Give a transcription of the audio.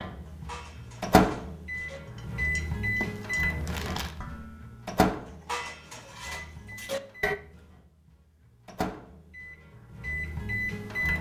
(no speech)